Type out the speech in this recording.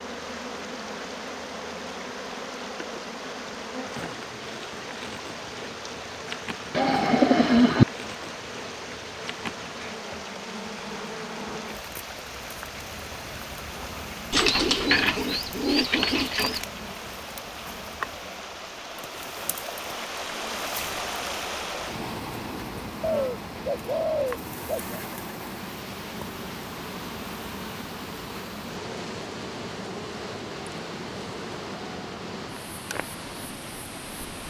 (no speech)